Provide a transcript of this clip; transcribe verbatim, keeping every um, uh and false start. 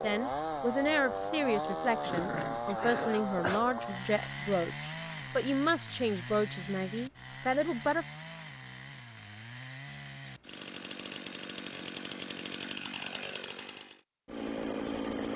Then, with an air of serious reflection, unfastening her large jet brooch. "But you must change brooches, Maggie. That little butterfly..."